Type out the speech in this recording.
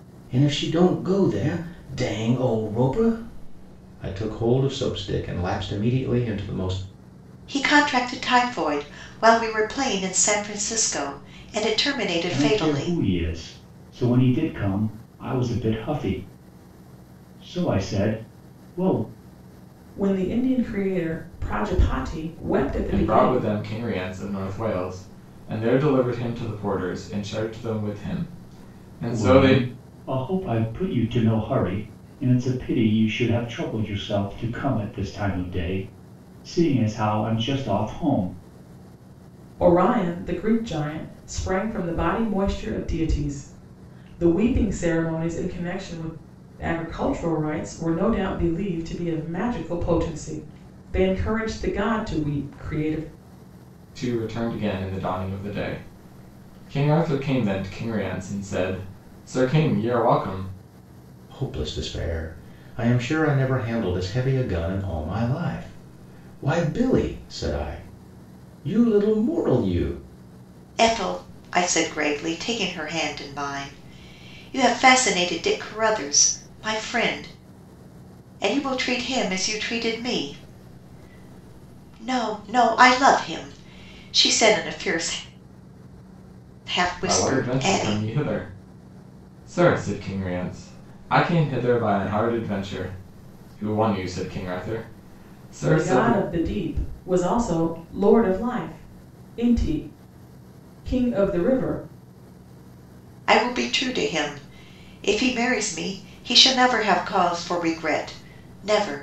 And if she don't go there, dang old Roper. I took hold of Soapstick and lapsed immediately into the most... He contracted typhoid while we were playing in San Francisco, and it terminated fatally. I don't care who he is, so when he did come, I was a bit huffy. So I said, whoa. When the Indian creator Prajapati wept at the beginning... brought with them King Rience of North Wales, and there delivered him to the porters, and charged them with him. And so they... I hope I put you to no hurry, and it's a pity you should have troubled yourself to come at this time of day, seeing as how I'm just off home. Orion, the Greek giant, sprang from the body moisture of deities. The weeping ceremonies in connection with agricultural rites were no doubt believed to be of magical potency. They encouraged the god to weep, to return again in the dawning of the day. King Arthur came then to King Rience and said, Sir King, ye are welcome. Hopeless despair. I am sure I never handled as heavy a gun in all my life. Why, Billy, said I. You little mortal, you. Ethel, I said gravely, taking her hand in mine, you have fascinated Dick Carruthers, my friend, and you will treat him as you treated me. No, I love him, she said in a fierce half-whisper, adding, you hither? Sir, said King Rience, I came hither by an hard adventure. Who won you, said King Arthur. Sir, the god of the deep was also Lord of Life, Inti, King of the River. I will be true to him. If he marries me, he shall never have cause for regret. Never.